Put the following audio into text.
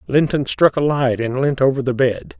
Linton struck a light and leant over the bed.